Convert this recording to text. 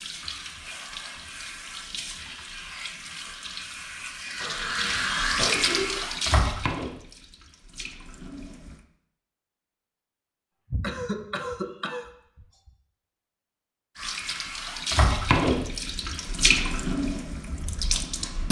(no speech)